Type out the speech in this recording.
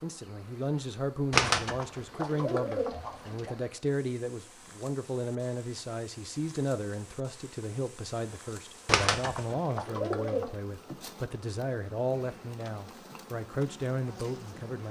Instantly, he lunged his harpoon into the monster's quivering blubber, and with a dexterity that was wonderful in a man of his size, he seized another and thrust it to the hilt beside the first. I had often longed for a little whale to play with, but the desire had all left me now, for I crouched down in the boat and covered my